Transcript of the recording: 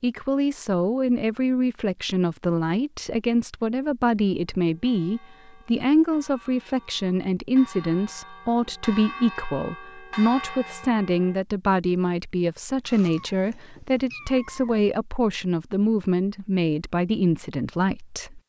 Equally so, in every reflection of the light, against whatever body it may be, the angles of reflection and incidence ought to be equal, notwithstanding that the body might be of such a nature that it takes away a portion of the movement made by the incident light.